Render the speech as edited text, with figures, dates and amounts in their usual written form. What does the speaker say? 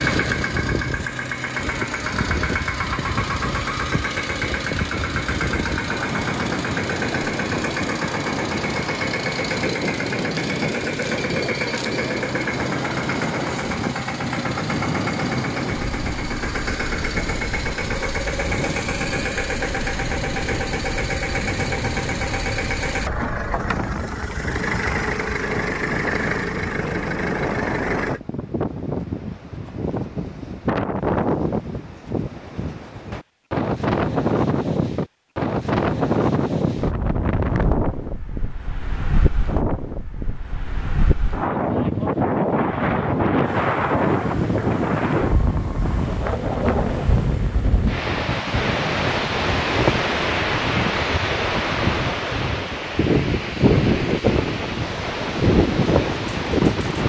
(no speech)